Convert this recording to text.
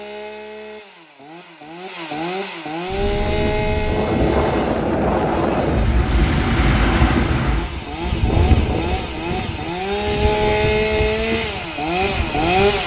(no speech)